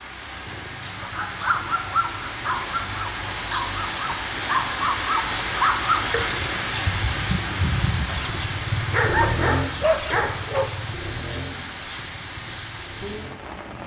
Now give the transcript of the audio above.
(no speech)